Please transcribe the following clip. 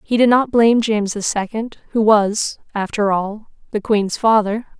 He did not blame James II, who was, after all, the Queen's father,